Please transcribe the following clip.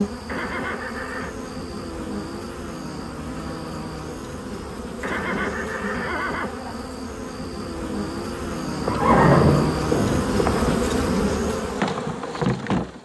(no speech)